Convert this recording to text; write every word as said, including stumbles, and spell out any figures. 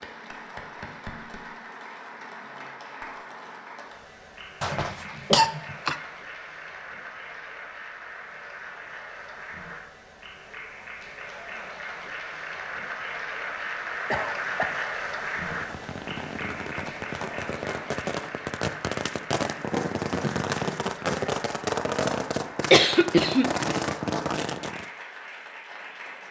(no speech)